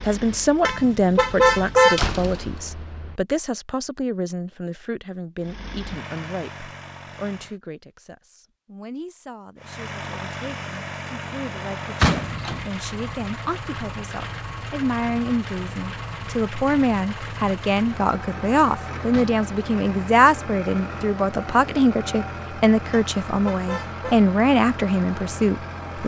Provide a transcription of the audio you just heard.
has been somewhat condemned for its laxative qualities, but this has possibly arisen from the fruit having been eaten unripe, or in too great excess. When he saw that she was about to overtake him, he grew the red kerchief, and she again occupied herself, admiring and gazing, till the poor man had again got a good way off. Then the damsel became exasperated and threw both the pocket handkerchief and the kerchief on the way, and ran after him in pursuit.